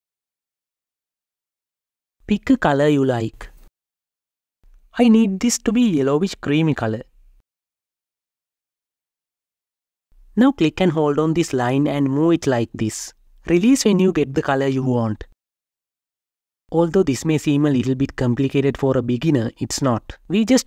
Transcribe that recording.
Pick a color you like. I need this to be yellowish creamy color. Now click and hold on this line and move it like this. Release when you get the color you want. Although this may seem a little bit complicated for a beginner, it's not. We just